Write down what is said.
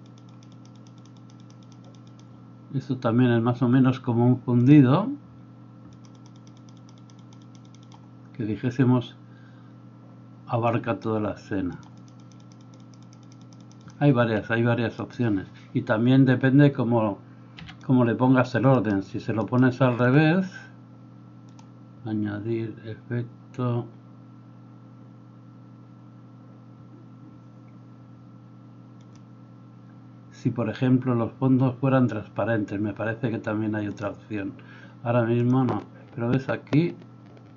Esto también es más o menos como un fundido. Que dijésemos abarca toda la escena. Hay varias opciones. Y también depende cómo le pongas el orden. Si se lo pones al revés, añadir efecto. Si por ejemplo los fondos fueran transparentes, me parece que también hay otra opción. Ahora mismo no, pero ves aquí